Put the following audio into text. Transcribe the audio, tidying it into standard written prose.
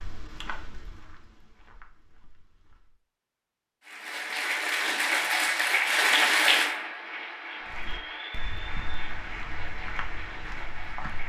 (no speech)